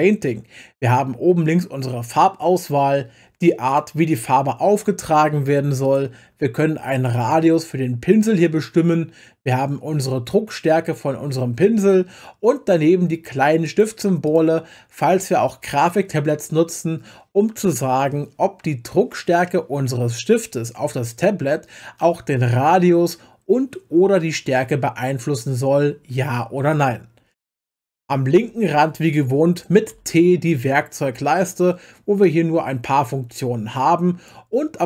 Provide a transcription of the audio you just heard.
Painting. Wir haben oben links unsere Farbauswahl, die Art, wie die Farbe aufgetragen werden soll. Wir können einen Radius für den Pinsel hier bestimmen. Wir haben unsere Druckstärke von unserem Pinsel und daneben die kleinen Stiftsymbole, falls wir auch Grafiktablets nutzen, um zu sagen, ob die Druckstärke unseres Stiftes auf das Tablet auch den Radius und oder die Stärke beeinflussen soll, ja oder nein. Am linken Rand wie gewohnt mit T die Werkzeugleiste, wo wir hier nur ein paar Funktionen haben, und